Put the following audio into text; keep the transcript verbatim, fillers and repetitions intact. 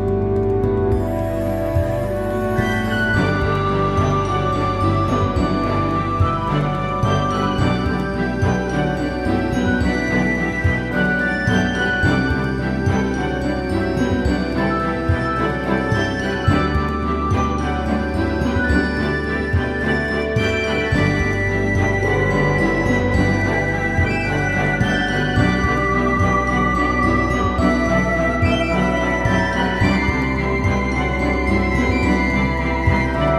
(no speech)